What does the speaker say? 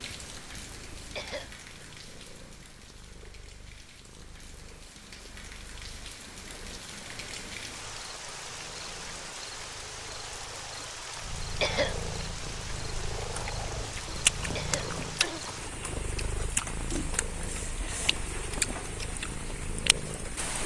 (no speech)